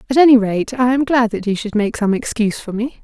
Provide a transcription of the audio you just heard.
At any rate, I am glad that you should make some excuse for me.